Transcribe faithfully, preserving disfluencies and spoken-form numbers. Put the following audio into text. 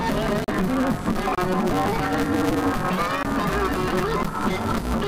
(no speech)